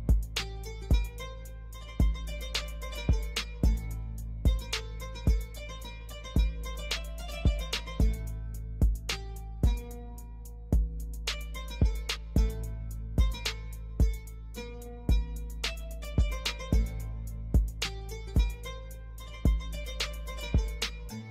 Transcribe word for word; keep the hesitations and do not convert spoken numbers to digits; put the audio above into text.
(no speech)